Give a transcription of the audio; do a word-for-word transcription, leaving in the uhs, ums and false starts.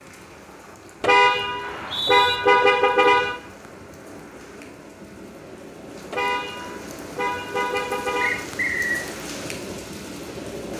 (no speech)